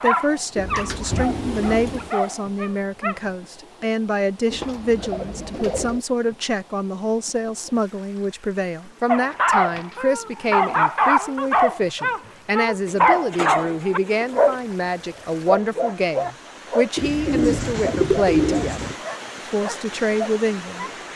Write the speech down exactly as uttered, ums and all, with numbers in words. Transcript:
Their first step was to strengthen the naval force on the American coast, and by additional vigilance to put some sort of check on the wholesale smuggling which prevailed. From that time, Chris became increasingly proficient, and as his ability grew, he began to find magic a wonderful game, which he and Mister Wicker played together. Forced to trade with England,